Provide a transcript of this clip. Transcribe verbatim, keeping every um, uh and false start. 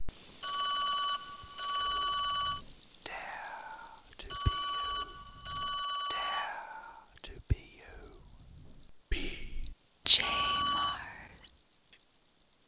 P J Mars.